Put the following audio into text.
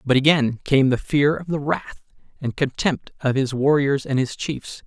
But again came the fear of the wrath and contempt of his warriors and his chiefs,